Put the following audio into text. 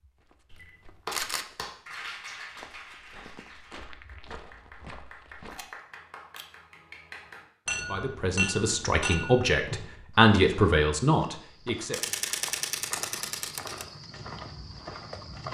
By the presence of a striking object, and yet prevails not, except